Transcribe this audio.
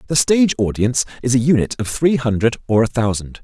The stage audience is a unit of 300 or 1,000.